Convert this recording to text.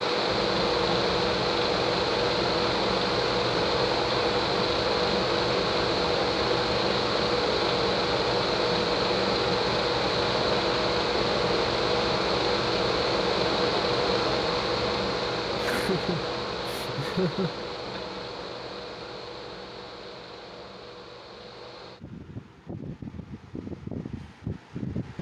(no speech)